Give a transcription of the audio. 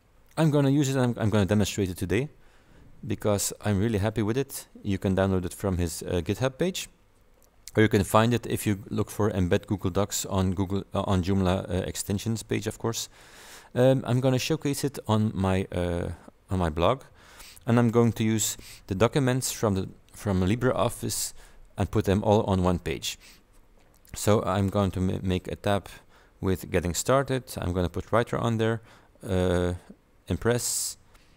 I'm going to use it, and I'm going to demonstrate it today because I'm really happy with it. You can download it from his GitHub page, or you can find it if you look for Embed Google Docs on Joomla extensions page, of course. I'm going to showcase it on my blog, and I'm going to use the documents from LibreOffice and put them all on one page. So I'm going to make a tab with Getting Started. I'm going to put Writer on there, Impress,